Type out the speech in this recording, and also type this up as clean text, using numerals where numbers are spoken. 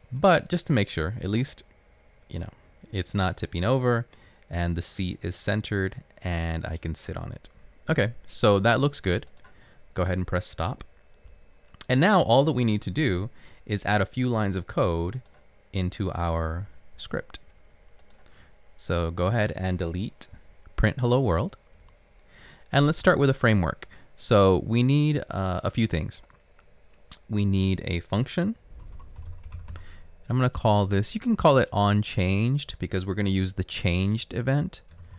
But just to make sure, at least, you know, it's not tipping over and the seat is centered and I can sit on it. Okay, so that looks good. Go ahead and press stop. And now all that we need to do is add a few lines of code into our script. So go ahead and delete print hello world. And let's start with a framework. So we need a few things. We need a function. I'm going to call this, you can call it onChanged because we're going to use the changed event